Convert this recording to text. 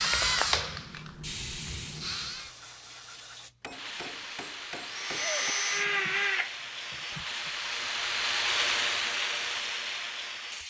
(no speech)